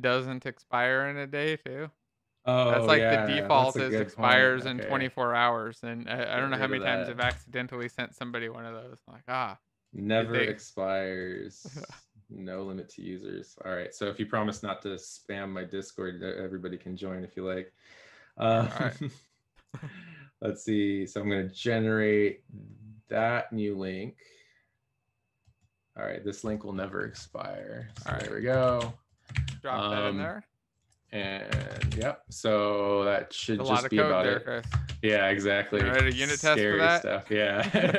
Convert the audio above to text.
doesn't expire in a day too. That's Oh, like the yeah, that's default a is good point. expires in Okay. 24 hours. And I Get don't know how rid of many times I've that. accidentally sent somebody one of those. Like, did Never they? expires. No limit to users. All right. So if you promise not to spam my Discord, everybody can join if you like. All right. Let's see. So I'm going to generate that new link. All right. This link will never expire. So there we go. Drop that in there. And yep. So that should just be about it. Yeah, exactly. Ready to unit test for that? Stuff. Yeah.